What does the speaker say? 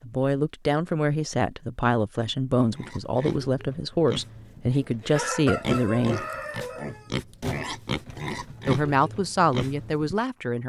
The boy looked down from where he sat to the pile of flesh and bones which was all that was left of his horse, and he could just see it through the rain. Though her mouth was solemn, yet there was laughter in her